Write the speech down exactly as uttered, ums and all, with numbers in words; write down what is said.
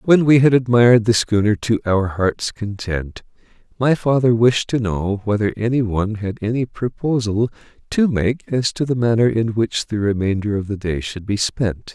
When we had admired the schooner to our heart's content, my father wished to know whether any one had any proposal to make as to the manner in which the remainder of the day should be spent.